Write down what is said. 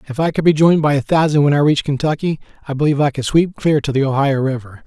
If I could be joined by 1,000 when I reach Kentucky, I believe I could sweep clear to the Ohio River.